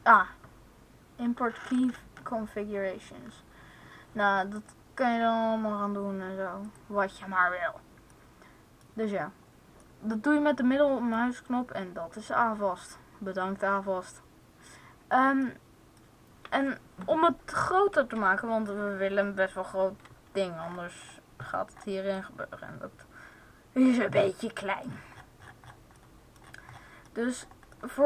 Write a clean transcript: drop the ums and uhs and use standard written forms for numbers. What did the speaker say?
Import key configurations. Nou, dat kan je dan allemaal gaan doen en zo. Wat je maar wil. Dus ja. Dat doe je met de middelmuisknop en dat is Avast. Bedankt Avast. En om het groter te maken, want we willen een best wel groot ding, anders gaat het hierin gebeuren. En dat is een beetje klein. Dus